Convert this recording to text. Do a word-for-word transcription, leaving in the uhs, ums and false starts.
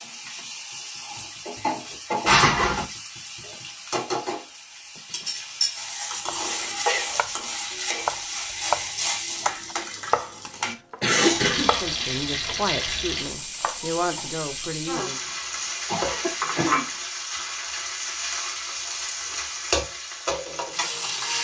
Just quiet scrutiny. You want it to go pretty easy.